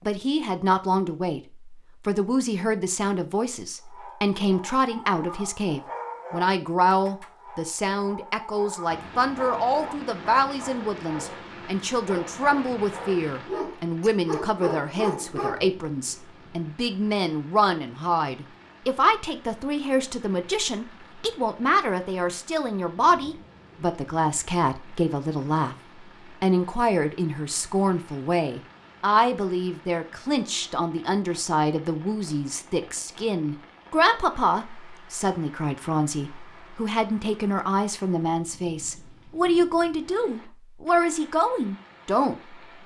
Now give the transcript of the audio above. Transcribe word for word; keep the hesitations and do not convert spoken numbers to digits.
But he had not long to wait, for the Woozy heard the sound of voices and came trotting out of his cave. When I growl, the sound echoes like thunder all through the valleys and woodlands, and children tremble with fear, and women cover their heads with their aprons, and big men run and hide. If I take the three hairs to the magician, it won't matter if they are still in your body. But the glass cat gave a little laugh and inquired in her scornful way, I believe they're clinched on the underside of the Woozy's thick skin. Grandpapa, suddenly cried Phronsie, who hadn't taken her eyes from the man's face. What are you going to do? Where is he going? Don't,